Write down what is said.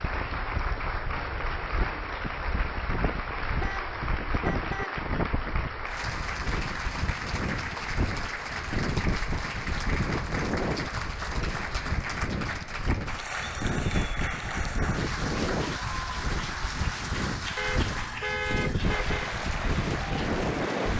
(no speech)